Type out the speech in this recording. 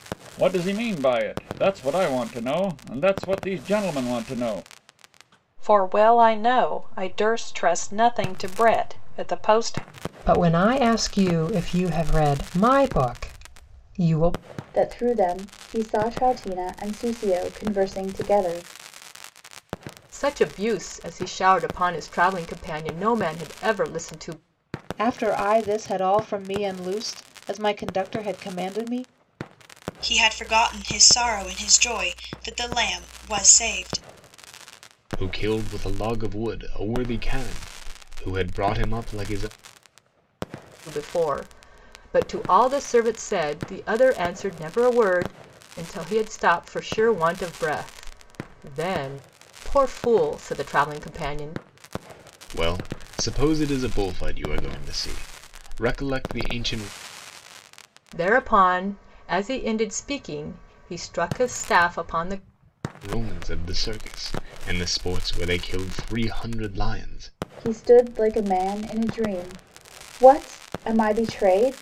What does he mean by it? That's what I want to know, and that's what these gentlemen want to know. For well I know I durst trust nothing to Brett at the post. But when I ask you if you have read my book, you will... That through them he saw Troutina and Soussio conversing together. Such abuse as he showered upon his travelling companion no man had ever listened to. After I this had all from me unloosed, as my conductor had commanded me, he had forgotten his sorrow in his joy that the lamb was saved. Who killed with a log of wood a worthy canon, who had brought him up like his own before. But to all the servant said, the other answered never a word, until he had stopped for sheer want of breath. Then, poor fool, said the travelling companion. Well, suppose it is a bullfight you are going to see. Recollect the ancient... Thereupon, as he ended speaking, he struck his staff upon the Romans of the circus, and the sports where they killed 300 lions. He stood like a man in a dream. What? Am I betrayed?